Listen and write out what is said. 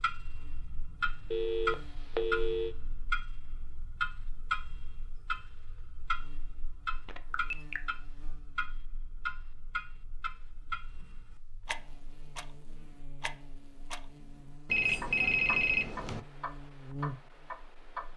(no speech)